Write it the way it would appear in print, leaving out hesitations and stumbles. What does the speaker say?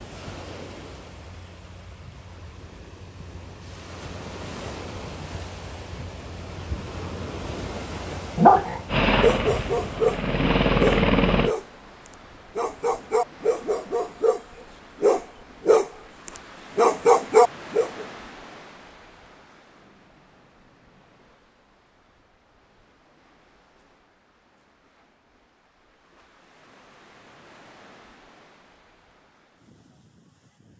(no speech)